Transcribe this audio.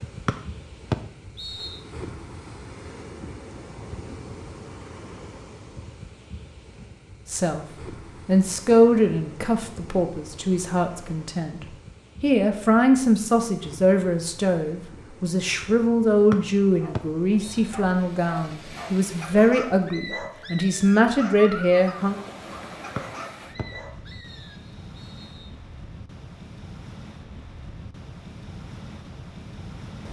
Self, then scolded and cuffed the paupers to his heart's content. Here, frying some sausages over a stove, was a shriveled old Jew in a greasy flannel gown. He was very ugly, and his matted red hair hung